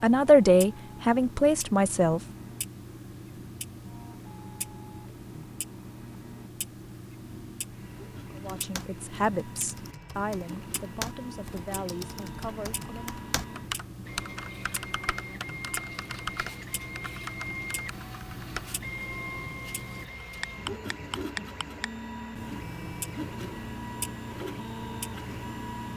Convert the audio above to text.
Another day, having placed myself watching its habits, island, the bottoms of the valleys are covered